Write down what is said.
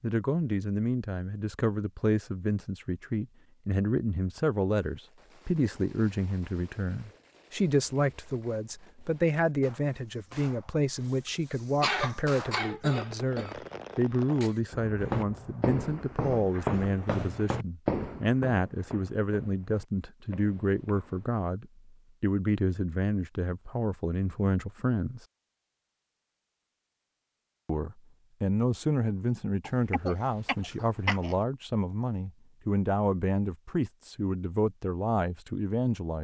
The de Gondis, in the meantime, had discovered the place of Vincent's retreat, and had written him several letters, piteously urging him to return. She disliked the woods, but they had the advantage of being a place in which she could walk comparatively unobserved. De Bérulle decided at once that Vincent de Paul was the man for the position, and that, as he was evidently destined to do great work for God, it would be to his advantage to have powerful and influential friends. And no sooner had Vincent returned to her house than she offered him a large sum of money to endow a band of priests who would devote their lives to evangelize